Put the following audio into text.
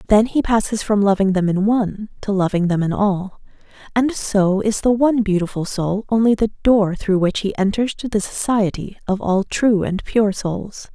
Then he passes from loving them in one to loving them in all. And so is the one beautiful soul only the door through which he enters to the society of all true and pure souls.